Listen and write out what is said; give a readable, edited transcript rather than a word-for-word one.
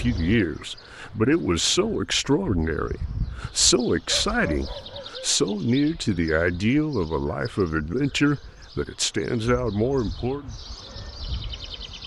few years, but it was so extraordinary, so exciting, so near to the ideal of a life of adventure that it stands out more important.